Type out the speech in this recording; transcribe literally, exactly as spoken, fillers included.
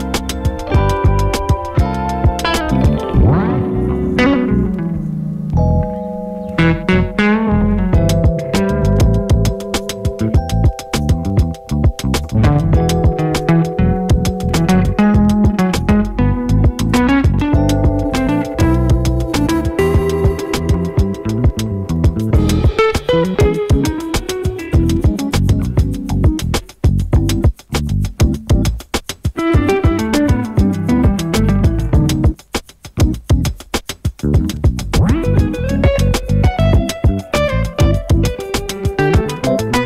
(no speech)